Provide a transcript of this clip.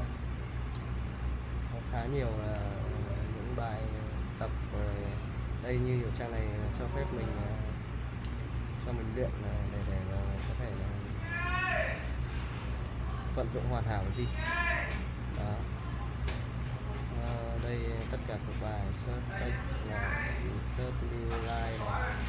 khá nhiều là những bài tập rồi. Đây như hiệu trang này cho phép mình luyện để có thể là vận dụng hoàn hảo đi. Đó. Đây tất cả các bài search text là search new line này.